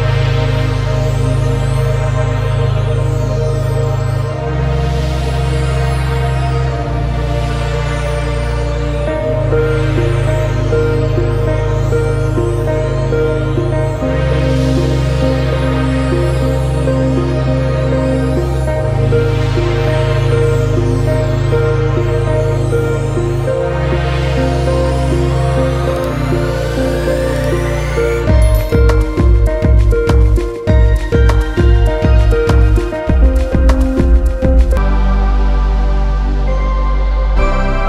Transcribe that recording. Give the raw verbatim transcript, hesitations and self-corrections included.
(no speech)